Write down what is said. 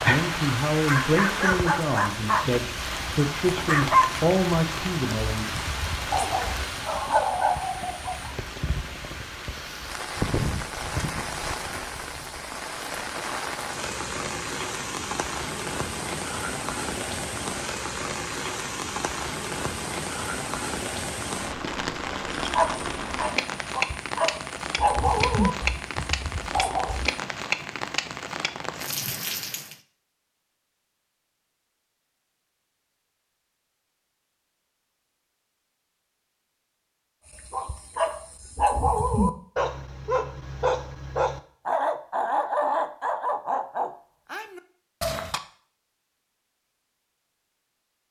Then Howard gracefully his arms and said, "Persisting all my kingdom, Owen."